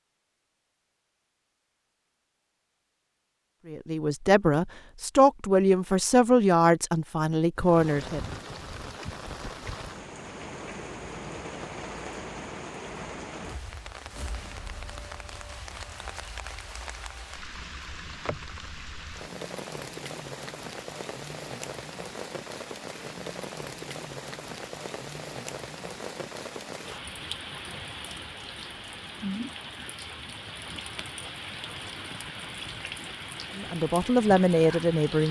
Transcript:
Appropriately was Deborah, stalked William for several yards and finally cornered him. And a bottle of lemonade at a neighbouring